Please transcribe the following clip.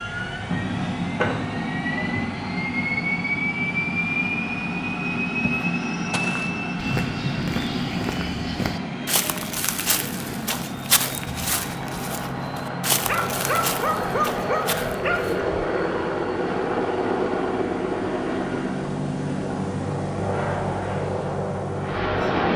(no speech)